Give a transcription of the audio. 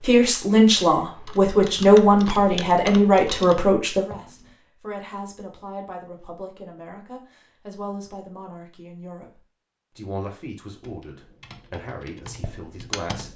fierce lynch law, with which no one party had any right to reproach the rest, for it has been applied by the Republic in America as well as by the monarchy in Europe. Duane Lafitte was ordered, and Harry, as he filled his glass,